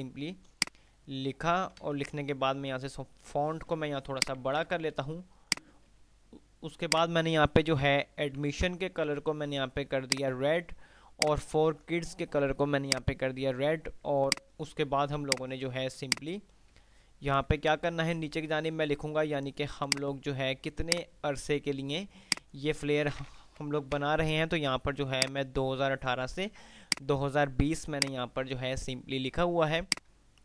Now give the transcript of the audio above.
Simply लिखा और लिखने के बाद मैं यहाँ से फॉन्ट को मैं यहाँ थोड़ा सा बड़ा कर लेता हूँ। उसके बाद मैंने यहाँ पे जो है एडमिशन के कलर को मैंने यहाँ पे कर दिया रेड और फॉर किड्स के कलर को मैंने यहाँ पे कर दिया रेड। और उसके बाद हम लोगों ने जो है सिंपली यहाँ पे क्या करना है, नीचे की जानिब मैं लिखूँगा, यानी कि हम लोग जो है कितने अरसे के लिए ये फ्लेयर हम लोग बना रहे हैं। तो यहाँ पर जो है मैं 2018 से 2020 मैंने यहाँ पर जो है सिंपली लिखा हुआ है।